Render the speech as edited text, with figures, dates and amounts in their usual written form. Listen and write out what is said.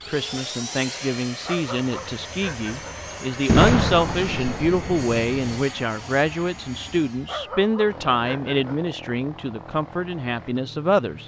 Christmas and Thanksgiving season at Tuskegee is the unselfish and beautiful way in which our graduates and students spend their time in administering to the comfort and happiness of others.